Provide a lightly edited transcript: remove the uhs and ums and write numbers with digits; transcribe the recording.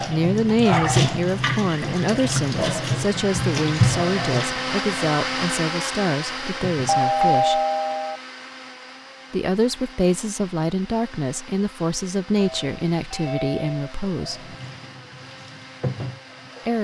Near the name is an ear of corn and other symbols, such as the winged solar disk, a gazelle, and several stars, but there is no fish. The others were phases of light and darkness and the forces of nature in activity and repose.